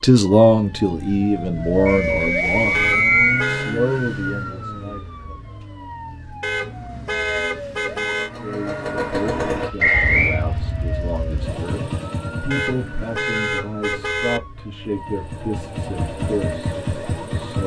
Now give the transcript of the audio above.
'Tis long till eve and morn are gone. Slow the endless night comes. As long as earth. People passing by stop to shake their fists at thirst.